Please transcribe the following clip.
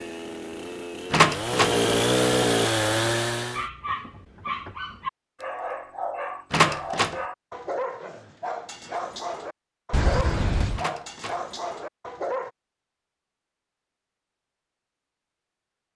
(no speech)